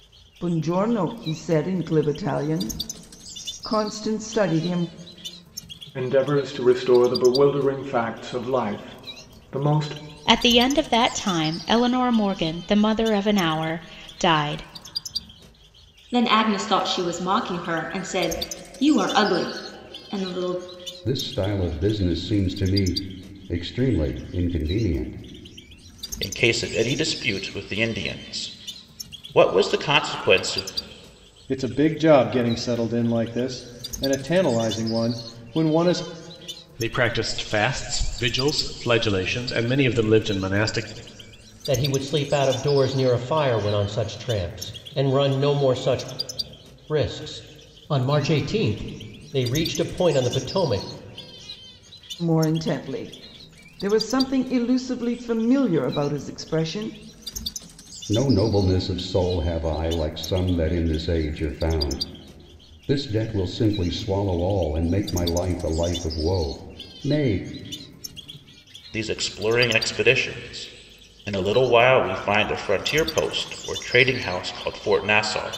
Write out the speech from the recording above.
Buongiorno, he said in glib Italian. Constance studied him. Endeavors to restore the bewildering facts of life. At the end of that time, Eleanor Morgan, the mother of an hour, died. Then Agnes thought she was mocking her and said, "You are ugly." And the little... This style of business seems to me extremely inconvenient. In case of any dispute with the Indians, what was the consequence of... It's a big job getting settled in like this, and a tantalizing one, when one is... They practiced fasts, vigils, flagellations, and many of them lived in monastic... That he would sleep out of doors near a fire when on such tramps, and run no more such risks. On March 18th, they reached a point on the Potomac. More intently. There was something elusively familiar about his expression. No nobleness of soul have I, like some that in this age are found. This debt will simply swallow all and make my life a life of woe. Nay. These exploring expeditions. In a little while we find a frontier post or trading house called Fort Nassau.